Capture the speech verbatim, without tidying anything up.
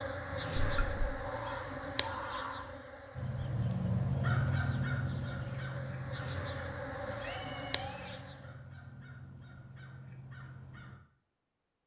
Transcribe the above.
(no speech)